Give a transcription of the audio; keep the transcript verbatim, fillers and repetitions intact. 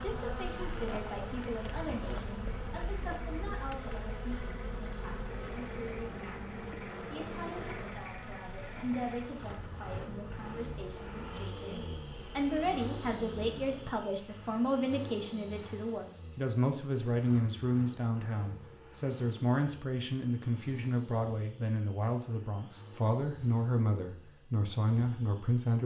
This has been considered by people of other nations as the custom not altogether consistent with chastity and purity of manner. The Italians themselves, rather, endeavored to justify it in the conversation of the street, and Baretti has of late years published a formal vindication of it to the world. He does most of his writing in his rooms downtown. Says there's more inspiration in the confusion of Broadway than in the wilds of the Bronx. Father, nor her mother, nor Sonia, nor Prince Andrew